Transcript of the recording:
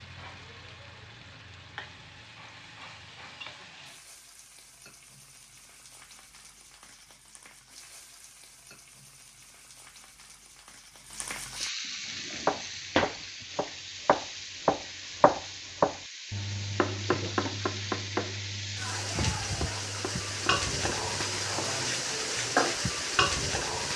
(no speech)